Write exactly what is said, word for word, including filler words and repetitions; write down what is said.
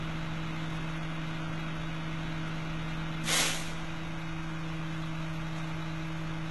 (no speech)